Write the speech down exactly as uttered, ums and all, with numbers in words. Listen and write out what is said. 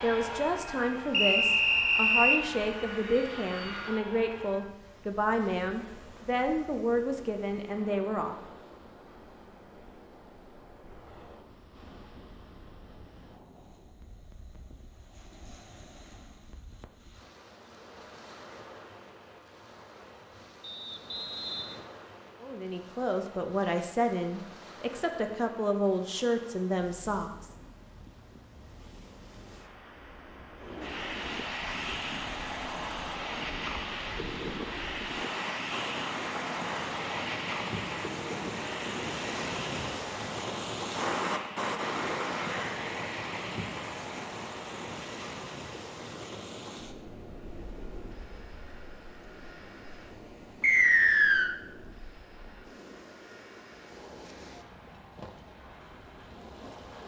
There was just time for this, a hearty shake of the big hand and a grateful, "Goodbye, ma'am." Then the word was given and they were off. I owned any clothes but what I set in, except a couple of old shirts and them socks.